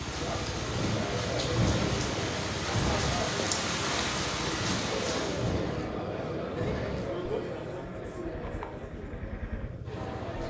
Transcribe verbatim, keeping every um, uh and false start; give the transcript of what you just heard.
(no speech)